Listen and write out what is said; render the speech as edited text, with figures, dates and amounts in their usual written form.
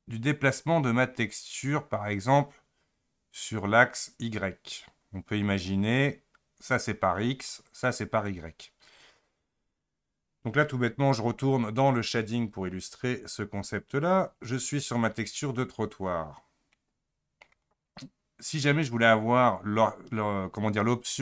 du déplacement de ma texture, par exemple, sur l'axe Y. On peut imaginer, ça c'est par X, ça c'est par Y. Donc là, tout bêtement, je retourne dans le shading pour illustrer ce concept-là. Je suis sur ma texture de trottoir. Si jamais je voulais avoir l'option